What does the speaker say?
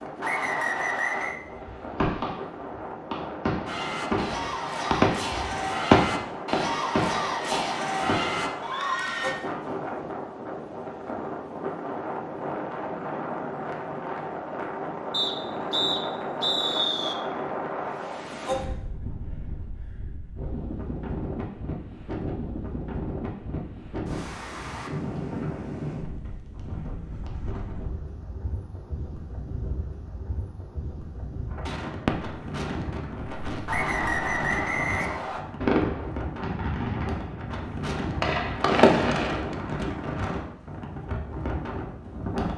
(no speech)